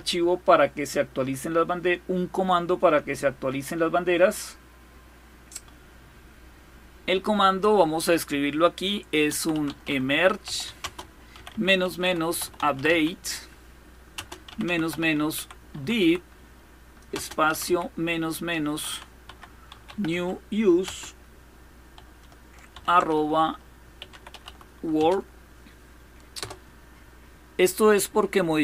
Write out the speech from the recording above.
archivo para que se actualicen las banderas, un comando para que se actualicen las banderas. El comando, vamos a escribirlo aquí, es un emerge -update -div espacio -new use @word. Esto es porque